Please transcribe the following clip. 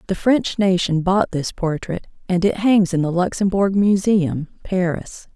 The French nation bought this portrait, and it hangs in the Luxembourg Museum, Paris.